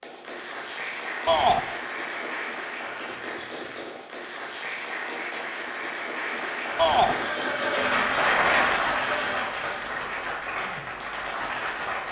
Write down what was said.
Oh! Oh!